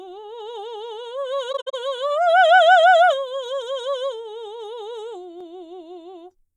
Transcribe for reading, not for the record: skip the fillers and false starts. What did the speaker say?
(no speech)